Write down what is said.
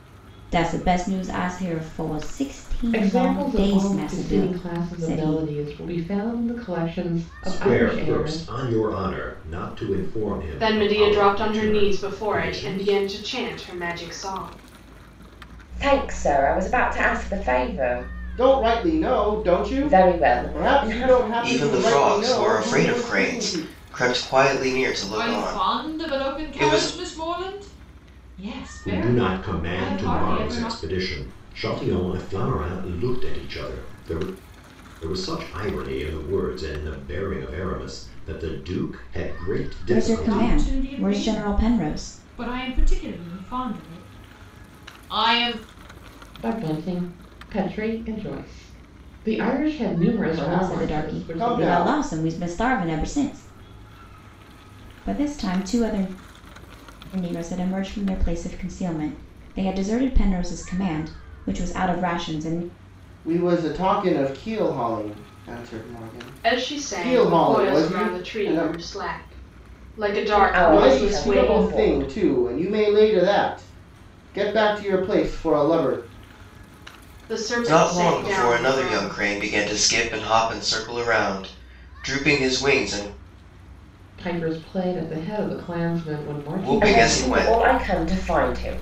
That's the best news I hear for 16 examples long days, Master Bill. Classes of melodies will be found in the collections of Swear first, on your honor, not to inform him. Then Medea dropped on her knees before it and began to chant her magic song. Thanks, sir. I was about to ask the favor. Don't rightly know, don't you? Very well. Perhaps you don't have to. Even the frogs, who are afraid of cranes, crept quietly near to look on. Are you fond of an open carriage, Miss Morland? Yes, very. We do not command tomorrow's expedition. Chatillon and Flamarun looked at each other. There was such irony in the words and in the bearing of Aramis that the Duke had great difficulty. Where's your command? Where's General Penrose? But I am particularly fond of it. I am... By Bunting, Petrie, and Joyce. The Irish had numerous said the darky. We got lost and we've been starving ever since. By this time, 2 other Negroes had emerged from their place of concealment. They had deserted Penrose's command, which was out of rations, and... We was a-talking of keel hauling, answered Morgan. As she sang, the coils around the tree were slack. Like a dark, noiseless wave. Thing, too, and you may lay to that. Get back to your place for a lubber. The serpent not long before another young crane began to skip and hop and circle around, drooping his wings and... Pipers played at the head of the clansmen when marching. Whooping as he went. All I come to find him.